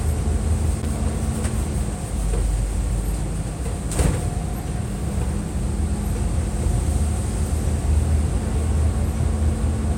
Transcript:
(no speech)